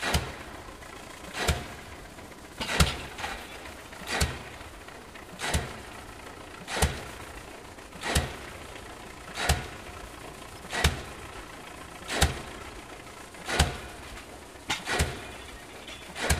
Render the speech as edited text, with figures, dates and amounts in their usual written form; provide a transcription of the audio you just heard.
(no speech)